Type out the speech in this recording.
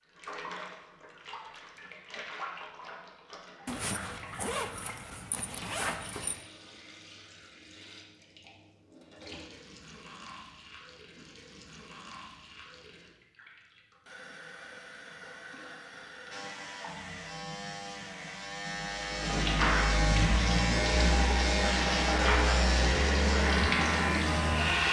(no speech)